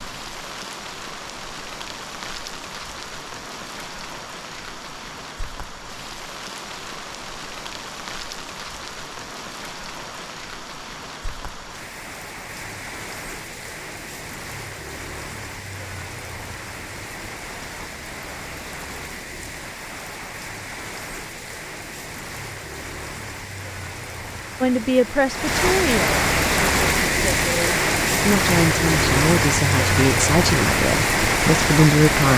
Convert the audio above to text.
Going to be a Presbyterian. Not our intention, nor desire to be exciting, my dear, was Belinda replied.